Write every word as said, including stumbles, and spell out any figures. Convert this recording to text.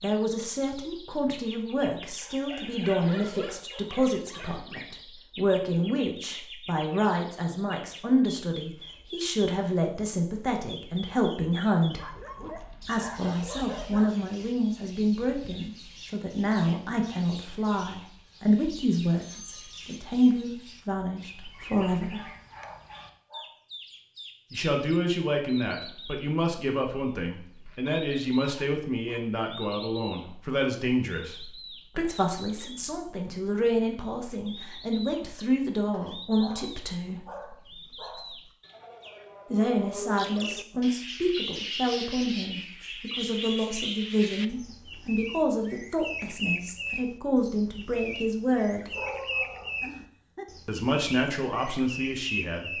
There was a certain quantity of work still to be done in the fixed deposits department, work in which, by rights as Mike's understudy, he should have lent a sympathetic and helping hand. As for myself, one of my wings has been broken, so that now I cannot fly. And with these words, the Tengu vanished forever. You shall do as you like in that, but you must give up one thing, and that is you must stay with me and not go out alone, for that is dangerous. Prince Vasily said something to Lorraine in passing and went through the door on tiptoe. Then a sadness unspeakable fell upon him because of the loss of the vision and because of the thoughtlessness that had caused him to break his word. As much natural obstinacy as she had,